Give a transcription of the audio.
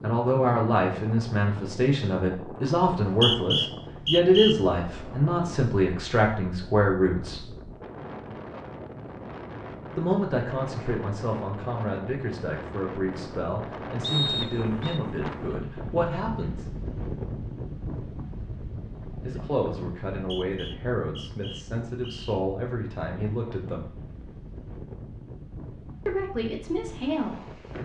And although our life in this manifestation of it is often worthless, yet it is life, and not simply extracting square roots. The moment I concentrate myself on Comrade Bickersdyke for a brief spell, and seem to be doing him a bit of good, what happens? His clothes were cut in a way that harrowed Smith's sensitive soul every time he looked at them. Directly, it's Miss Hale.